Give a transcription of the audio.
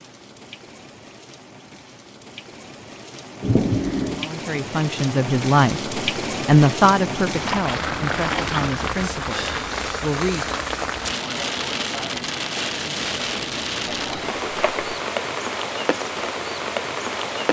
Voluntary functions of his life, and the thought of perfect health impressed upon his principles will reach